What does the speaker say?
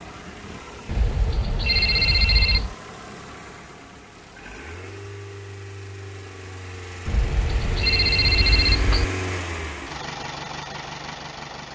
(no speech)